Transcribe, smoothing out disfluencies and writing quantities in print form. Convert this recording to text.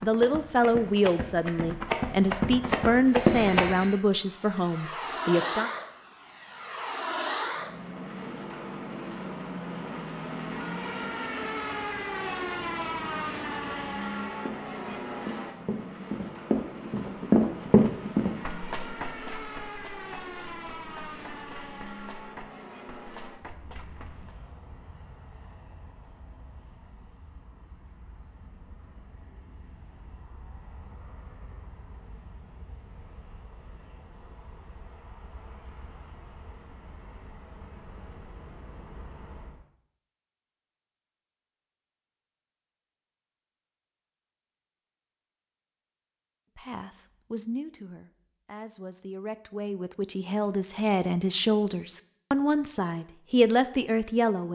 The little fellow wheeled suddenly, and his feet spurned the sand around the bushes for home. The path was new to her, as was the erect way with which he held his head and his shoulders. On one side he had left the earth yellow